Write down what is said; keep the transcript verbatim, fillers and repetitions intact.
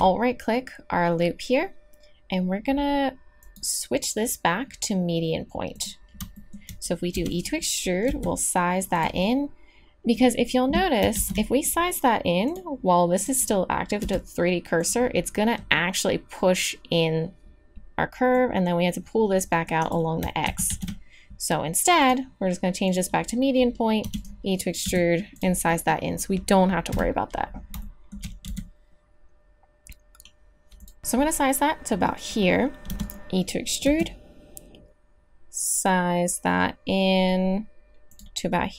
alt right click our loop here, and we're gonna switch this back to median point. So if we do E to extrude, we'll size that in, because if you'll notice, if we size that in while this is still active to the three D cursor, it's gonna actually push in our curve, and then we have to pull this back out along the X. So instead, we're just gonna change this back to median point, E to extrude, and size that in, so we don't have to worry about that. So I'm gonna size that to about here, E to extrude, size that in to about